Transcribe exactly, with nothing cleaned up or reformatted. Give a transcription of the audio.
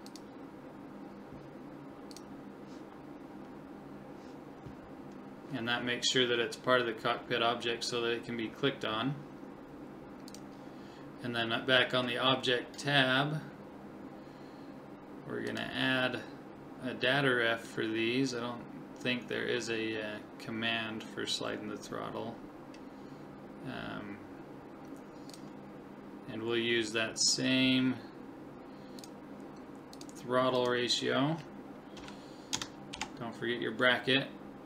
And that makes sure that it's part of the cockpit object so that it can be clicked on. And then back on the object tab, we're going to add a data ref for these. I don't think there is a uh, command for sliding the throttle. Um, and we'll use that same throttle ratio. Don't forget your bracket.